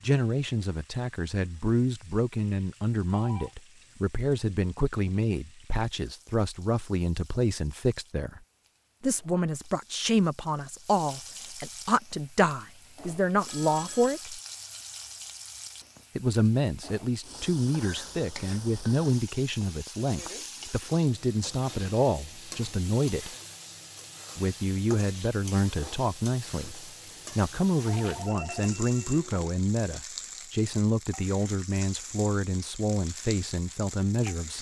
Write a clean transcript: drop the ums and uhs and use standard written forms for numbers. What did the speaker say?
Generations of attackers had bruised, broken, and undermined it. Repairs had been quickly made, patches thrust roughly into place and fixed there. This woman has brought shame upon us all, and ought to die. Is there not law for it? It was immense, at least 2 meters thick, and with no indication of its length. The flames didn't stop it at all, just annoyed it. With you, you had better learn to talk nicely. Now come over here at once and bring Bruco and Meta. Jason looked at the older man's florid and swollen face and felt a measure of